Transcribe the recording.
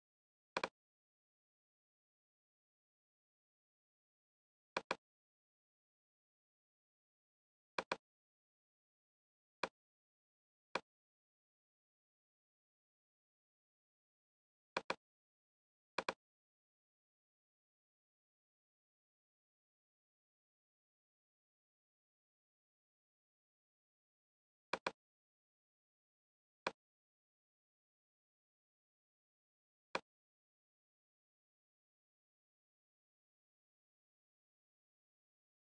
(no speech)